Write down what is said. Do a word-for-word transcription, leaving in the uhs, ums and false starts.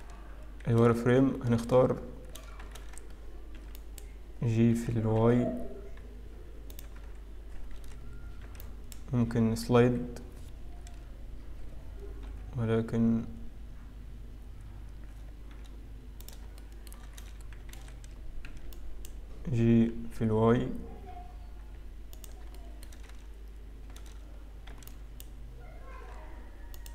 الواير فريم هنختار جي في الواي، ممكن سلايد ولكن جي في الواي،